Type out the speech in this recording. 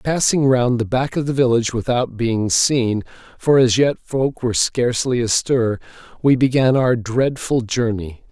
passing round the back of the village without being seen, for as yet folk were scarcely astir, we began our dreadful journey